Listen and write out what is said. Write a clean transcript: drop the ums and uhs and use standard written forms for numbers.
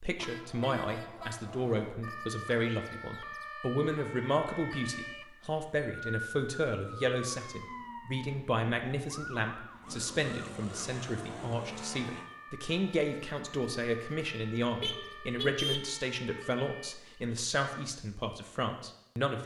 picture, to my eye, as the door opened, was a very lovely one. A woman of remarkable beauty, half buried in a fauteuil of yellow satin, reading by a magnificent lamp suspended from the centre of the arched ceiling. The king gave Count d'Orsay a commission in the army, in a regiment stationed at Valence, in the southeastern part of France. None of